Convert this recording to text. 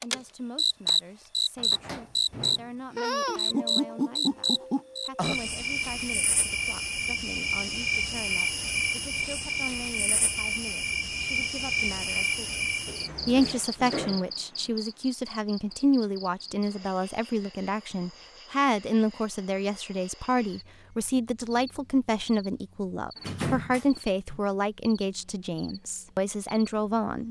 And as to most matters, to say the truth, there are not many that I know my own mind about. Patsy went every 5 minutes to the clock, threatening on each return that if it still kept on ringing another 5 minutes, she would give up the matter as hopeless. The anxious affection which she was accused of having continually watched in Isabella's every look and action had, in the course of their yesterday's party, received the delightful confession of an equal love. Her heart and faith were alike engaged to James, and drove on,